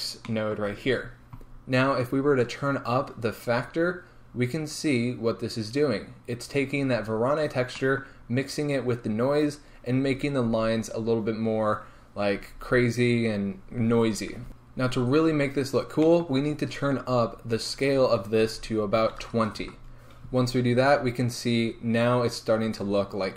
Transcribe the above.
node right here. Now if we were to turn up the factor, we can see what this is doing. It's taking that Voronoi texture, mixing it with the noise, and making the lines a little bit more like crazy and noisy. Now to really make this look cool, we need to turn up the scale of this to about 20. Once we do that, we can see now it's starting to look like